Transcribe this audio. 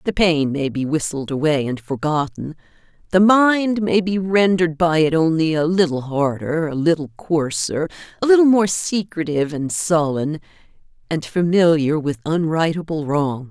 The pain may be whistled away and forgotten. The mind may be rendered by it only a little harder, a little coarser, a little more secretive and sullen, and familiar with unrightable wrong.